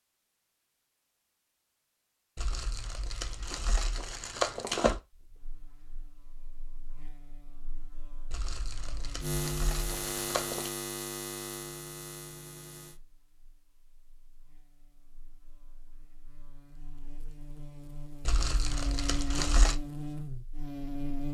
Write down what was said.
(no speech)